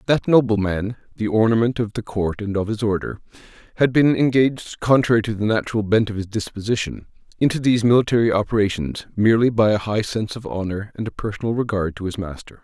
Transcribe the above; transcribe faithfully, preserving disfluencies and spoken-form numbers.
That nobleman, the ornament of the court and of his order, had been engaged, contrary to the natural bent of his disposition, into these military operations merely by a high sense of honour and a personal regard to his master.